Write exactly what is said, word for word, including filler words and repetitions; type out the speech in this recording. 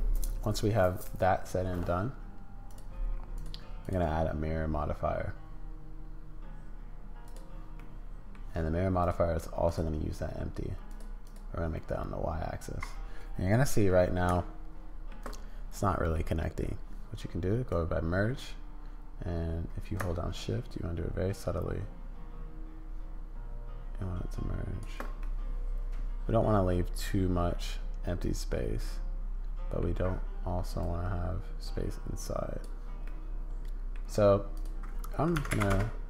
Once we have that set and done, we're going to add a mirror modifier. And the mirror modifier is also going to use that empty. We're going to make that on the y-axis. And you're going to see right now, it's not really connecting. What you can do, go by merge, and if you hold down shift, you want to do it very subtly. You want it to merge. We don't want to leave too much empty space, but we don't also want to have space inside. So I'm gonna